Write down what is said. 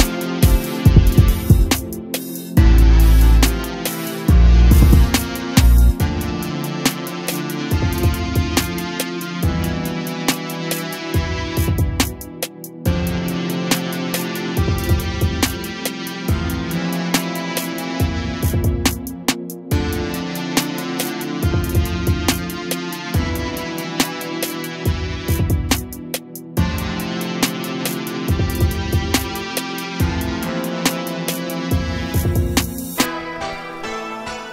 (no speech)